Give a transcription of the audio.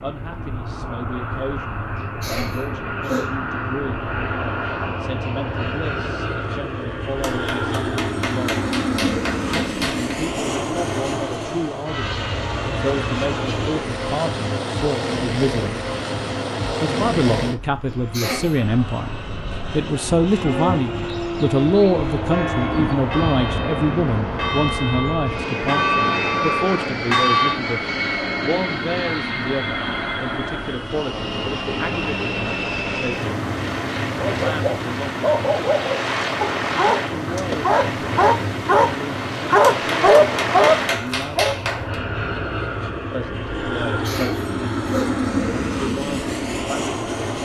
Unhappiness may be occasioned by indulging to a degree. Sentimental bliss generally follows people who love one another too ardently, so as to make an important part of it fraught with misery. As Babylon, the capital of the Assyrian Empire, it was so little valued that a law of the country even obliged every woman once in her life to depart from it. But fortunately there is little difference. One varies from the other in particular qualities, but if the aggregate is taken, one man is not